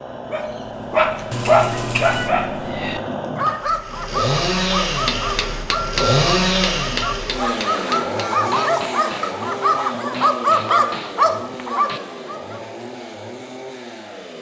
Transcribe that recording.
(no speech)